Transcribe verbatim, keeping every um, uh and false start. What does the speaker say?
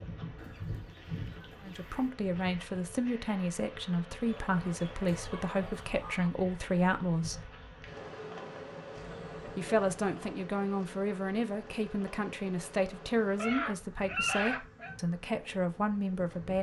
promptly arranged for the simultaneous action of three parties of police with the hope of capturing all three outlaws. You fellas don't think you're going on forever and ever, keeping the country in a state of terrorism, as the papers say, and the capture of one member of a band